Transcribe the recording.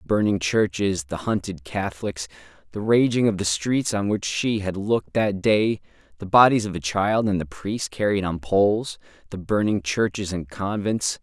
burning churches, the hunted Catholics, the raging of the streets on which she had looked that day, the bodies of a child and the priest carried on poles, the burning churches and convents,